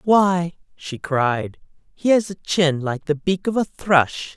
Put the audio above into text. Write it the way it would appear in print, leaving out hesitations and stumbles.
"Why," she cried, "he has a chin like the beak of a thrush."